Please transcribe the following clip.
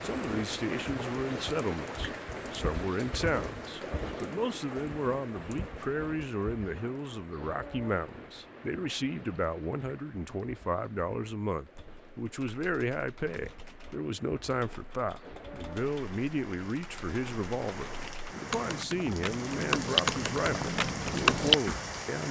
Some of these stations were in settlements, some were in towns, but most of them were on the bleak prairies or in the hills of the Rocky Mountains. They received about $125 a month, which was very high pay. There was no time for thought, and Bill immediately reached for his revolver. Upon seeing him, the man dropped his rifle, leaned forward, and